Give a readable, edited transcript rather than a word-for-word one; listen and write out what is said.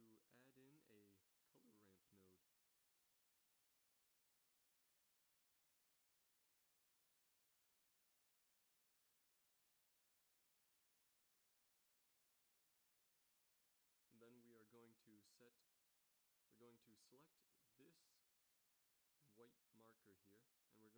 to add in a color ramp node. And then we're going to select this white marker here, and we're